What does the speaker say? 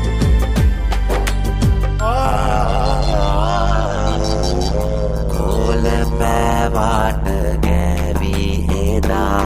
(no speech)